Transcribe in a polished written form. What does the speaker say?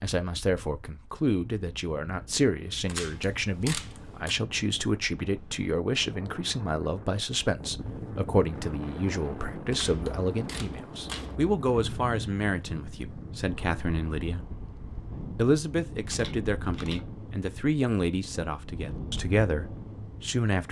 As I must therefore conclude that you are not serious in your rejection of me, I shall choose to attribute it to your wish of increasing my love by suspense, according to the usual practice of elegant females. We will go as far as Meryton with you, said Catherine and Lydia. Elizabeth accepted their company, and the three young ladies set off together. Soon after